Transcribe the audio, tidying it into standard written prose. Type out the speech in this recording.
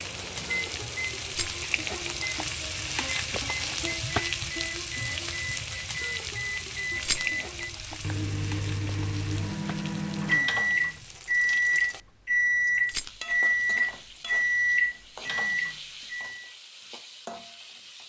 (no speech)